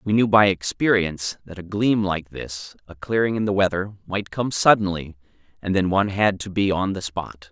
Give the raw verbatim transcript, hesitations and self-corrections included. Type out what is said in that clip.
We knew by experience that a gleam like this, a clearing in the weather, might come suddenly, and then one had to be on the spot.